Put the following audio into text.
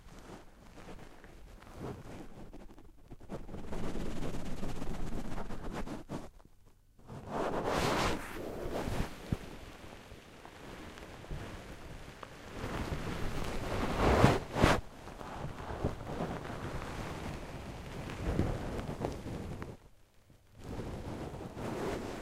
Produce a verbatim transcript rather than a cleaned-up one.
(no speech)